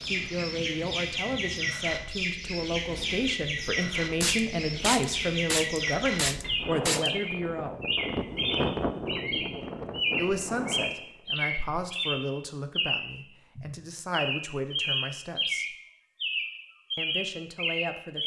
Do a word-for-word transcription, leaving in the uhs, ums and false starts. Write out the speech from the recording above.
Keep your radio or television set tuned to a local station for information and advice from your local government or the Weather Bureau. It was sunset, and I paused for a little to look about me and to decide which way to turn my steps. Ambition to lay up for the